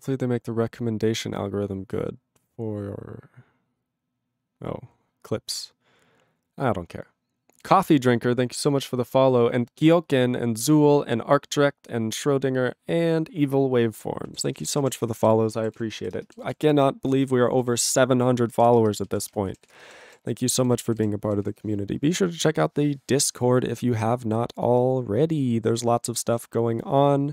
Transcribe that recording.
Hopefully they make the recommendation algorithm good for... Oh, clips. I don't care. Coffee Drinker, thank you so much for the follow. And Gyoken and Zool and Arcdirect and Schrodinger and Evil Waveforms. Thank you so much for the follows. I appreciate it. I cannot believe we are over 700 followers at this point. Thank you so much for being a part of the community. Be sure to check out the Discord if you have not already. There's lots of stuff going on.